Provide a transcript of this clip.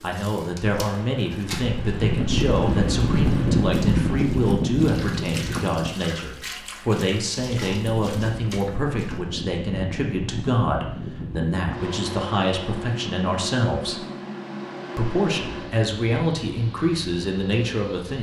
I know that there are many who think that they can show that supreme intellect and free will do appertain to God's nature, for they say they know of nothing more perfect which they can attribute to God than that which is the highest perfection in ourselves. Proportion, as reality increases in the nature of a thing,